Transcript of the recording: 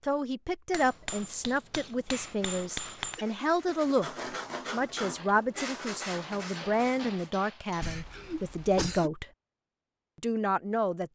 So he picked it up and snuffed it with his fingers and held it aloof, much as Robinson Crusoe held the brand in the dark cavern with the dead goat. Do not know that